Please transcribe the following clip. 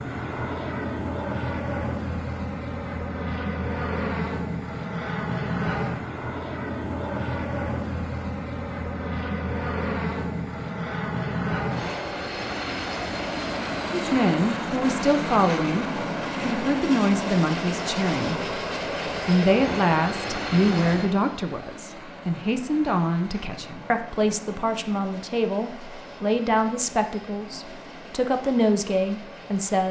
Men, who were still following, had heard the noise of the monkeys cheering, and they at last knew where the doctor was, and hastened on to catch him. Sheriff placed the parchment on the table, laid down his spectacles, took up the nosegay, and said,